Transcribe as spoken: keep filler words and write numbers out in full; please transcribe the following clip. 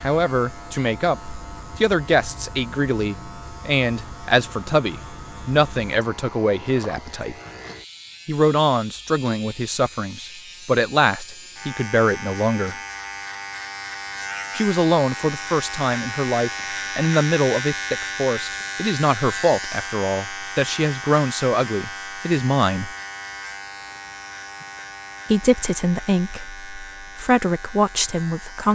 However, to make up, the other guests ate greedily, and, as for Tubby, nothing ever took away his appetite. He rode on, struggling with his sufferings, but at last he could bear it no longer. She was alone for the first time in her life, and in the middle of a thick forest. It is not her fault, after all, that she has grown so ugly. It is mine. He dipped it in the ink. Frederick watched him with